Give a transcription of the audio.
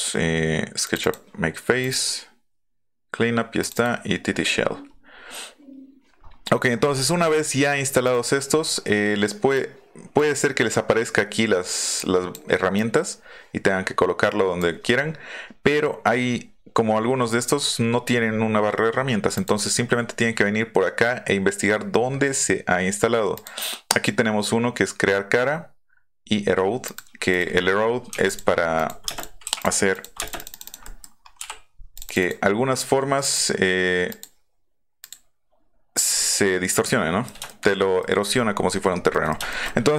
SketchUp Make Face, Cleanup, ya está, y TT Shell. Ok, entonces una vez ya instalados estos, puede ser que les aparezca aquí las herramientas y tengan que colocarlo donde quieran, pero hay como algunos de estos no tienen una barra de herramientas, entonces simplemente tienen que venir por acá e investigar dónde se ha instalado. Aquí tenemos uno que es crear cara y erode, que el erode es para hacer que algunas formas se distorsionen, ¿no? Te lo erosiona como si fuera un terreno. Entonces